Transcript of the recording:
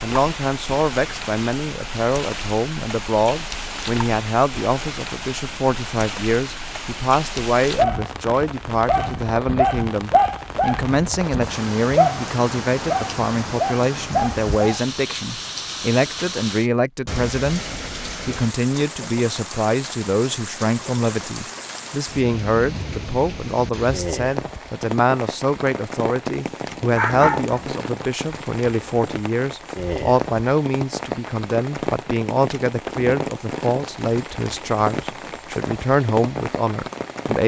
and long time sore vexed by many a peril at home and abroad, when he had held the office of a bishop 45 years, he passed away and with joy departed to the heavenly kingdom. In commencing electioneering, he cultivated the farming population and their ways and diction. Elected and re-elected president, he continued to be a surprise to those who shrank from levity. This being heard, the Pope and all the rest said that a man of so great authority, who had held the office of a bishop for nearly 40 years, ought by no means to be condemned, but being altogether cleared of the faults laid to his charge, should return home with honor.